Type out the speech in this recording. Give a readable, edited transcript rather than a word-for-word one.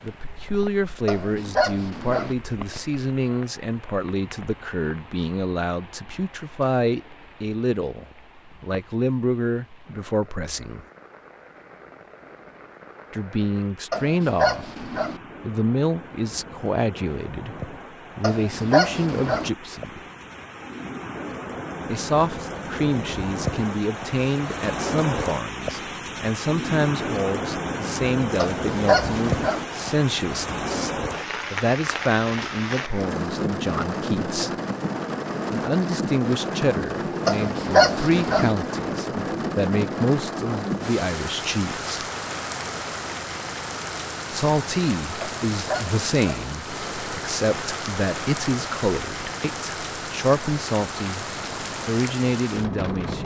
The peculiar flavor is due partly to the seasonings and partly to the curd being allowed to putrefy a little, like Limburger, before pressing. After being strained off, the milk is coagulated with a solution of gypsum. A soft cream cheese can be obtained at some farms, and sometimes holds the same delicate melting sensuousness that is found in the poems of John Keats. An undistinguished cheddar made from 3 counties that make most of the Irish cheese. Saltee is the same, except that it is colored. Sharp and salty, originated in Dalmatia.